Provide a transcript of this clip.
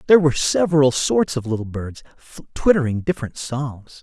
There were several sorts of little birds twittering different songs.